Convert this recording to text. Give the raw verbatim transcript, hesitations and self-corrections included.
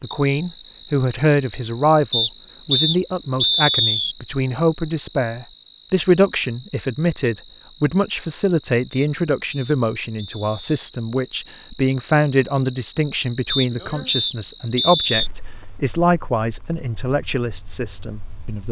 The Queen, who had heard of his arrival, was in the utmost agony between hope and despair. This reduction, if admitted, would much facilitate the introduction of emotion into our system, which, being founded on the distinction between the consciousness and the object, is likewise an intellectualist system.